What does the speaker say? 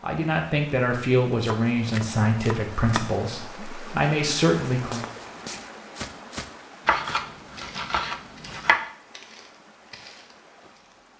I do not think that our field was arranged on scientific principles. I may certainly claim.